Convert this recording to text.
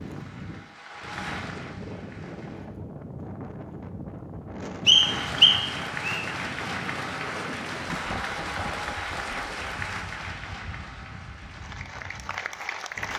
(no speech)